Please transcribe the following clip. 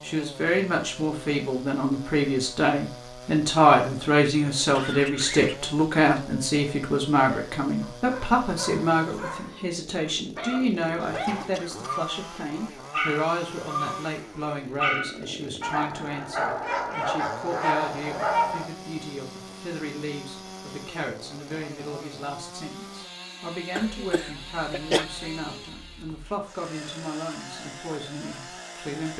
She was very much more feeble than on the previous day, and tired with raising herself at every step to look out and see if it was Margaret coming. "Oh, Papa," said Margaret with hesitation, "do you know, I think that is the flush of pain?" Her eyes were on that late glowing rose as she was trying to answer, and she had caught the idea of the vivid beauty of the feathery leaves of the carrots in the very middle of his last sentence. "I began to work in gardening very soon after, and the fluff got into my lungs and poisoned me," Cleo